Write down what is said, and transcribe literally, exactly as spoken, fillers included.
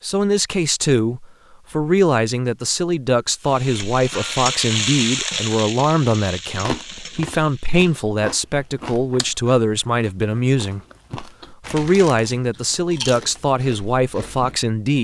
So in this case too, for realizing that the silly ducks thought his wife a fox indeed and were alarmed on that account, he found painful that spectacle which to others might have been amusing. For realizing that the silly ducks thought his wife a fox indeed,